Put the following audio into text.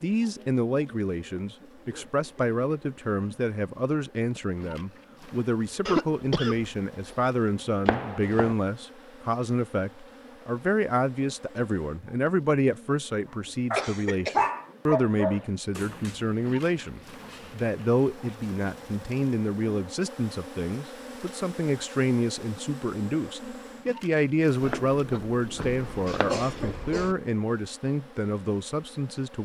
These and the like relations, expressed by relative terms that have others answering them, with a reciprocal intimation as father and son, bigger and less, cause and effect, are very obvious to everyone, and everybody at first sight perceives the relation. Further may be considered concerning relation, that though it be not contained in the real existence of things, but something extraneous and superinduced, yet the ideas which relative words stand for are often clearer and more distinct than of those substances to